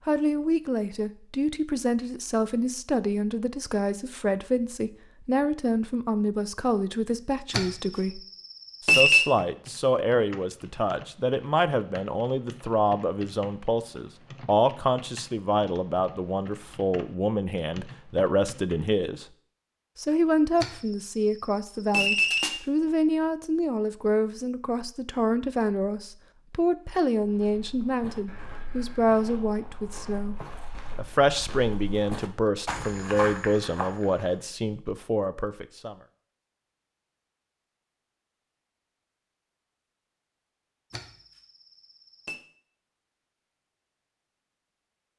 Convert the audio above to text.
Hardly a week later, duty presented itself in his study under the disguise of Fred Vincy, now returned from Omnibus College with his bachelor's degree. So slight, so airy was the touch, that it might have been only the throb of his own pulses, all consciously vital about the wonderful woman hand that rested in his. So he went up from the sea across the valley, through the vineyards and the olive groves and across the torrent of Anaros, poured Pelion the ancient mountain, whose brows are white with snow. A fresh spring began to burst from the very bosom of what had seemed before a perfect summer.